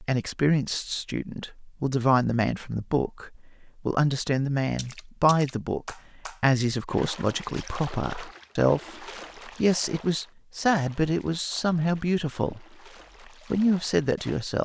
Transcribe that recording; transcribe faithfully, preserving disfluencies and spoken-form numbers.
An experienced student will divine the man from the book, will understand the man by the book, as is of course logically proper. Self, yes, it was sad, but it was somehow beautiful. When you have said that to yourself,